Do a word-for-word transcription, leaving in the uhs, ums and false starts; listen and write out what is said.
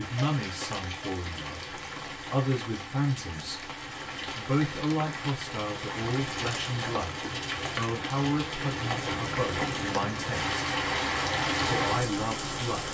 Mummy's son fall in love, others with phantoms. Both alike hostile to all flesh and blood, oh how repugnant are both to my taste, for I love blood.